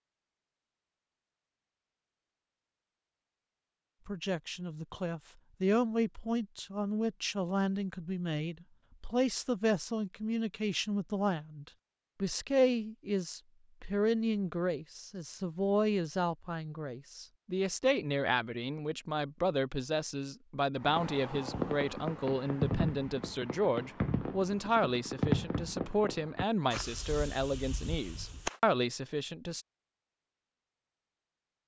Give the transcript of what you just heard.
Projection of the cliff, the only point on which a landing could be made, placed the vessel in communication with the land. Biscay is Pyrenean grace as Savoy is Alpine grace. The estate near Aberdeen, which my brother possesses by the bounty of his great uncle independent of Sir George, was entirely sufficient to support him and my sister in elegance and ease.